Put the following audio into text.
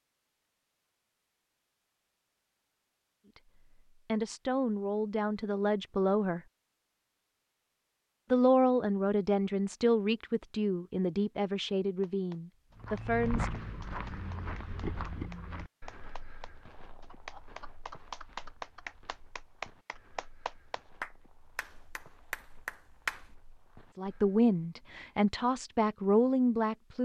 and a stone rolled down to the ledge below her. The laurel and rhododendron still reeked with dew in the deep ever-shaded ravine. The ferns like the wind and tossed back rolling black plumes.